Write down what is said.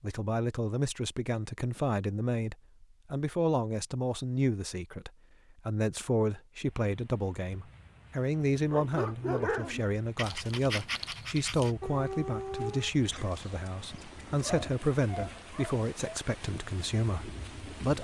Little by little the mistress began to confide in the maid, and before long Esther Mawson knew the secret, and thenceforward she played a double game. Carrying these in one hand and a bottle of sherry and a glass in the other, she stole quietly back to the disused part of the house, and set her provender before its expectant consumer.